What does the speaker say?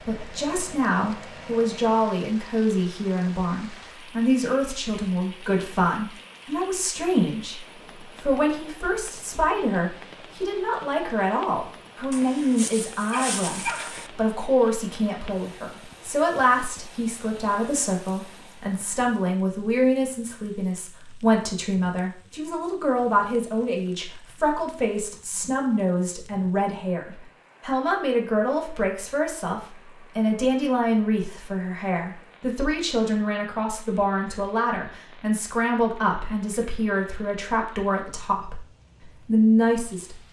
But just now it was jolly and cozy here in the barn, and these earth children were good fun. And that was strange, for when he first spied her, he did not like her at all. Her name is Ivra, but of course he can't play with her. So at last he slipped out of the circle, and stumbling with weariness and sleepiness, went to Tree Mother. She was a little girl about his own age, freckled-faced, snub-nosed, and red-haired. Helma made a girdle of brakes for herself and a dandelion wreath for her hair. The three children ran across the barn to a ladder and scrambled up and disappeared through a trap door at the top. The nicest,